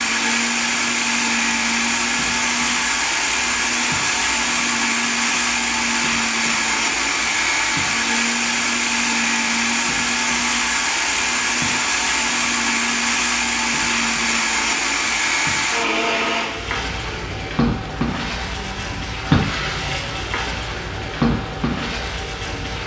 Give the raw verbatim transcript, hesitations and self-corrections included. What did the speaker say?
(no speech)